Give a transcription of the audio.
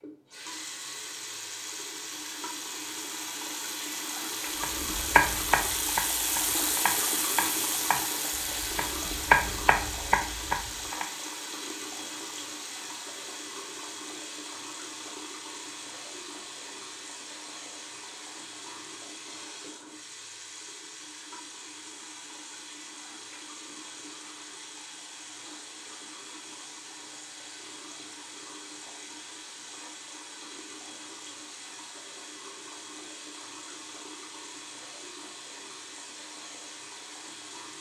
(no speech)